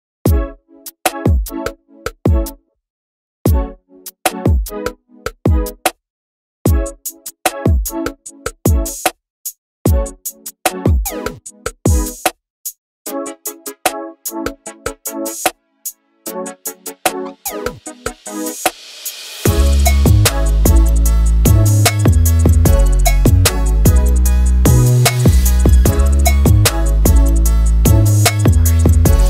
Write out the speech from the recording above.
(no speech)